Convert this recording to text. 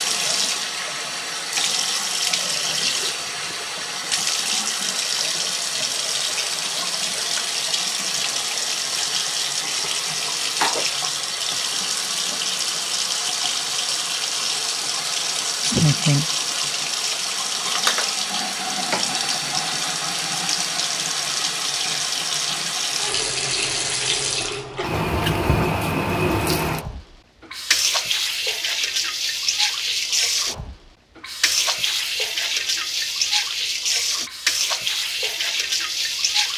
(no speech)